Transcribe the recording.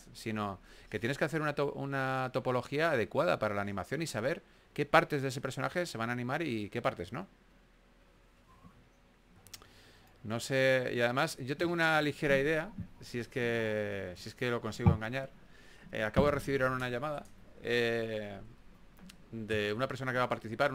sino que tienes que hacer una topología adecuada para la animación y saber qué partes de ese personaje se van a animar y qué partes no. No sé, y además yo tengo una ligera idea, si es que lo consigo engañar. Acabo de recibir ahora una llamada de una persona que va a participar,